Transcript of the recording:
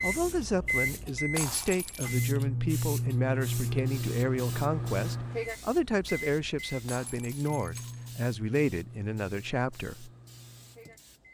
Although the Zeppelin is the main stake of the German people in matters pertaining to aerial conquest, other types of airships have not been ignored, as related in another chapter.